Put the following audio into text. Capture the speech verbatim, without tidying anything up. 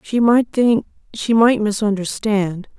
She might think, she might misunderstand.